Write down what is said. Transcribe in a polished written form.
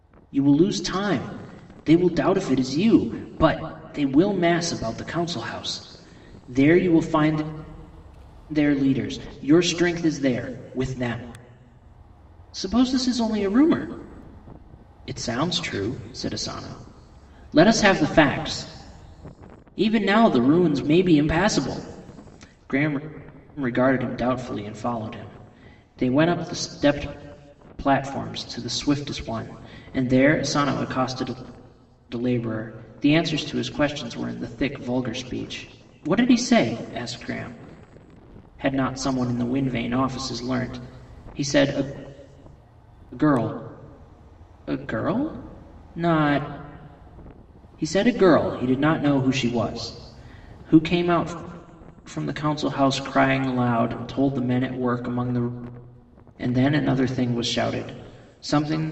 You will lose time. They will doubt if it is you, but they will mass about the council house. There you will find their leaders. Your strength is there, with them. Suppose this is only a rumor. It sounds true, said Asano. Let us have the facts. Even now the ruins may be impassable. Graham regarded him doubtfully and followed him. They went up the stepped platforms to the swiftest one, and there Asano accosted the laborer. The answers to his questions were in the thick, vulgar speech. What did he say? Asked Graham. Had not someone in the Windvane offices learnt? He said, a girl. A girl? Not... He said a girl. He did not know who she was. Who came out from the council house crying aloud and told the men at work among the... And then another thing was shouted. Something